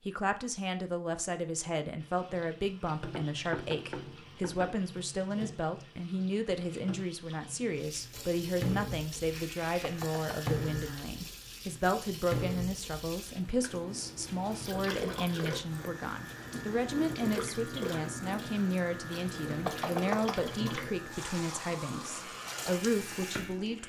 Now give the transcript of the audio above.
He clapped his hand to the left side of his head and felt there a big bump and a sharp ache. His weapons were still in his belt, and he knew that his injuries were not serious, but he heard nothing save the drive and roar of the wind and rain. His belt had broken in his struggles, and pistols, small sword, and ammunition were gone. The regiment and its swift advance now came nearer to the Antietam, the narrow but deep creek between its high banks. A roof, which he believed